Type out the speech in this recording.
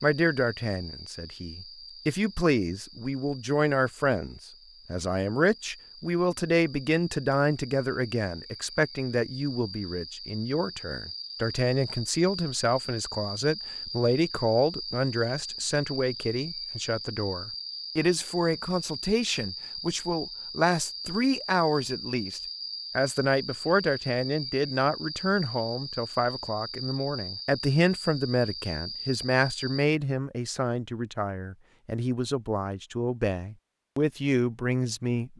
"My dear D'Artagnan," said he, "if you please, we will join our friends. As I am rich, we will today begin to dine together again, expecting that you will be rich in your turn." D'Artagnan concealed himself in his closet. Milady called, undressed, sent away Kitty, and shut the door. "It is for a consultation which will last 3 hours at least." As the night before, D'Artagnan did not return home till 5 o'clock in the morning. At the hint from the mendicant, his master made him a sign to retire, and he was obliged to obey. "With you brings me